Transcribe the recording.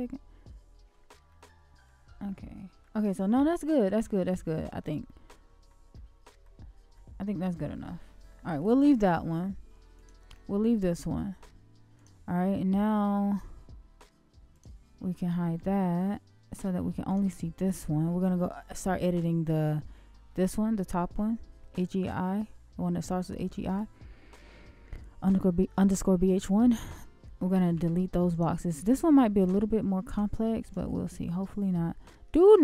Okay, so no, that's good. That's good. I think that's good enough. All right, we'll leave that one. We'll leave this one. All right, now we can hide that so that we can only see this one. We're gonna go start editing this one, the top one, HEI, the one that starts with HEI underscore BH1. We're gonna delete those boxes. This one might be a little bit more complex, but we'll see. Hopefully not. Do